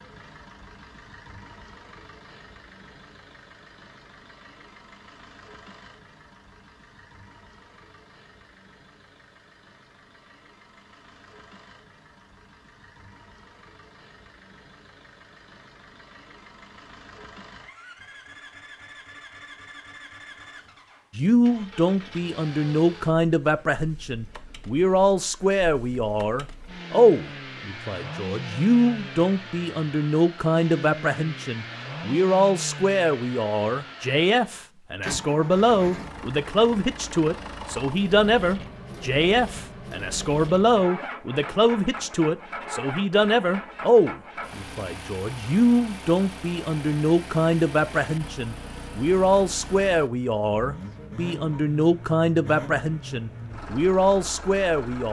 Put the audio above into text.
You don't be under no kind of apprehension. We're all square, we are. Oh, replied George, you don't be under no kind of apprehension. We're all square, we are. JF, and a score below, with a clove hitched to it, so he done ever. JF, and a score below, with a clove hitched to it, so he done ever. Oh, replied George, you don't be under no kind of apprehension. We're all square, we are. Be under no kind of apprehension. We're all square, we are.